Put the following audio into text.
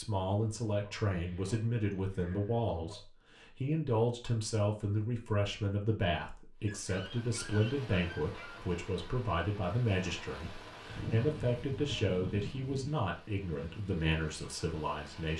small and select train was admitted within the walls. He indulged himself in the refreshment of the bath, accepted a splendid banquet, which was provided by the magistrate, and affected to show that he was not ignorant of the manners of civilized nations.